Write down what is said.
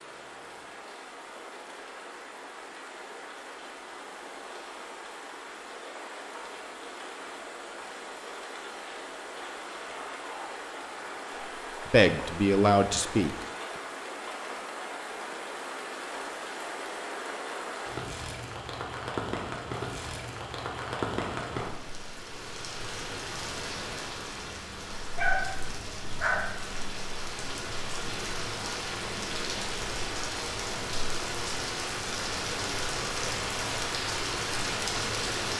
Beg to be allowed to speak.